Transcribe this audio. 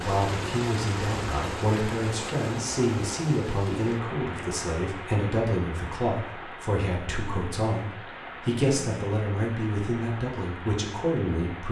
While the king was in Babylon, one of Herod's friends, seeing the seam upon the inner coat of the slave, and a doubling of the cloth, for he had 2 coats on, he guessed that the letter might be within that doubling, which accordingly